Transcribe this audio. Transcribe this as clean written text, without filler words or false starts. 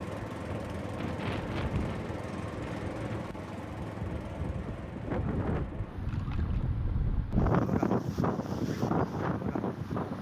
(no speech)